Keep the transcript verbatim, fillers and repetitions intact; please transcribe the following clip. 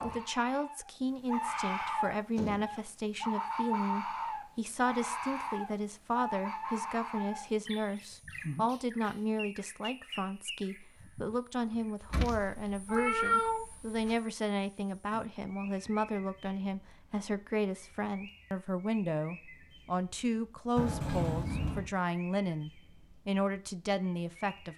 With a child's keen instinct for every manifestation of feeling, he saw distinctly that his father, his governess, his nurse, all did not merely dislike Vronsky, but looked on him with horror and aversion, though they never said anything about him, while his mother looked on him as her greatest friend. Of her window, on two clothes poles for drying linen, in order to deaden the effect of